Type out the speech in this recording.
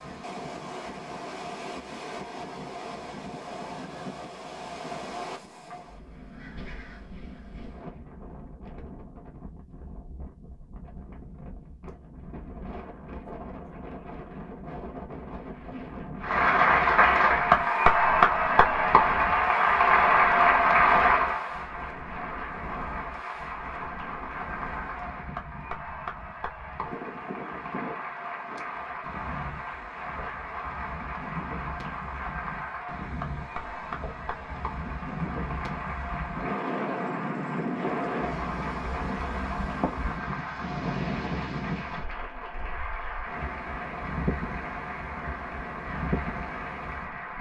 (no speech)